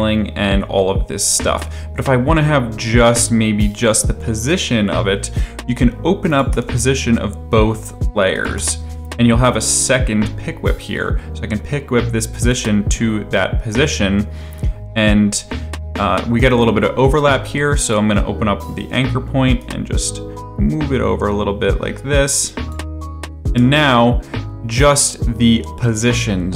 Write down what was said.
and all of this stuff. But if I want to have maybe just the position of it, you can open up the position of both layers and you'll have a second pick whip here. So I can pick whip this position to that position, and we get a little bit of overlap here. So I'm going to open up the anchor point and just move it over a little bit like this. And now just the positions